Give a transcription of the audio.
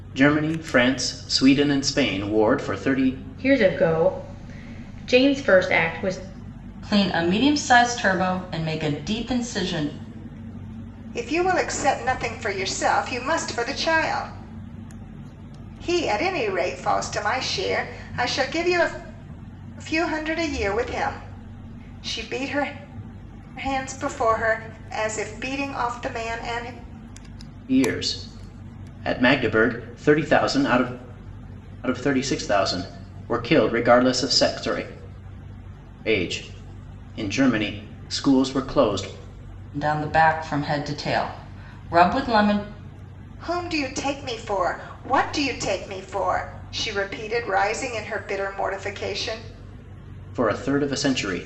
Germany, France, Sweden, and Spain warred for 30 years ago. Jane's first act was clean a medium-sized turbo and make a deep incision. If you will accept nothing for yourself, you must for the child. He, at any rate, falls to my share. I shall give you a few hundred a year with him. She beat her hands before her, as if beating off the man and years. At Magdeburg, 30,000 out of 36,000 were killed regardless of sex or age. In Germany, schools were closed down the back from head to tail. Rub with lemon. Whom do you take me for? What do you take me for? She repeated, rising in her bitter mortification. For a third of a century,